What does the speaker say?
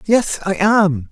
Yes, I am.